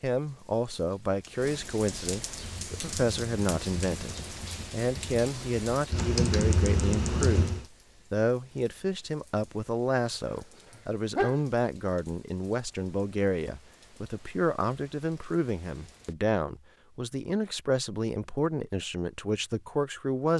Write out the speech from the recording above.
him, also, by a curious coincidence, the professor had not invented, and him he had not even very greatly improved, though he had fished him up with a lasso out of his own back garden in western Bulgaria, with the pure object of improving him. Down was the inexpressibly important instrument to which the corkscrew was